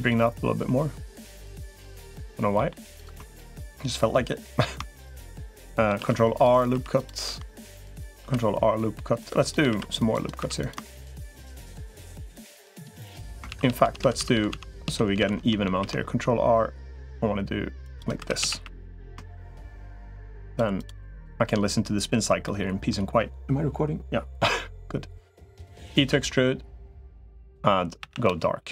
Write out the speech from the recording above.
bring that up a little bit more. Don't know why. Just felt like it. Control R loop cuts. Control R loop cut. Let's do some more loop cuts here. In fact, let's do so we get an even amount here. Control R. I want to do like this. Then I can listen to the spin cycle here in peace and quiet. Am I recording? Yeah. Good. E to extrude. And go dark.